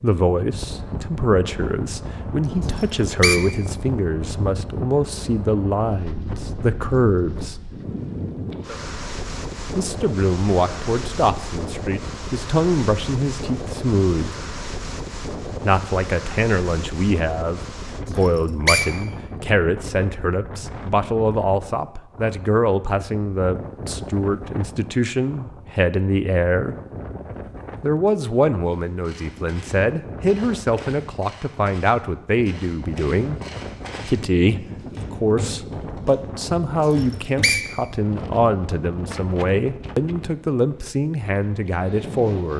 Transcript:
The voice, temperatures, when he touches her with his fingers, must almost see the lines, the curves. Mr. Bloom walked towards Dawson Street, his tongue brushing his teeth smooth. Not like a Tanner lunch we have. Boiled mutton, carrots and turnips, bottle of Alsop, that girl passing the Stewart Institution, head in the air. There was one woman, Nosy Flynn said, hid herself in a clock to find out what they do be doing. Kitty, of course, but somehow you can't cotton on to them some way. Then took the limp seeing hand to guide it forward.